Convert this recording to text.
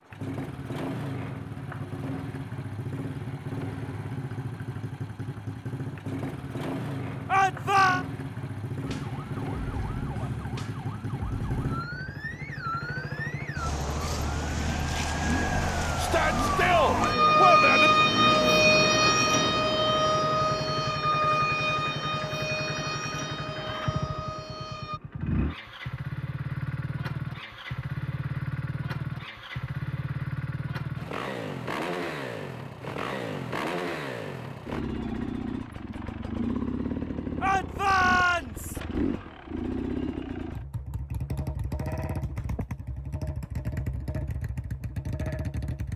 (no speech)